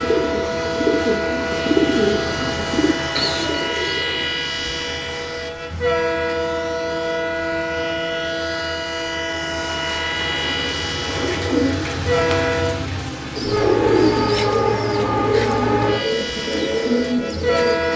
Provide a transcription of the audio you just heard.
(no speech)